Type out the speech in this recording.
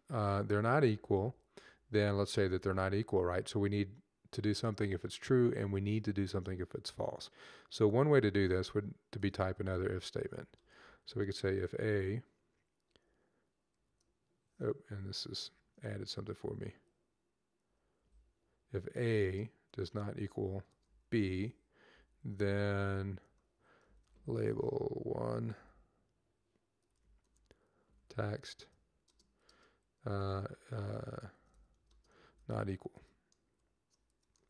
they're not equal, then let's say that they're not equal, right? So we need to do something if it's true, and we need to do something if it's false. So one way to do this would to be type another if statement. So we could say if A, oh, and this has added something for me. If A does not equal B, then label 1 text not equal.